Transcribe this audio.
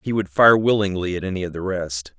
he would fire willingly at any of the rest.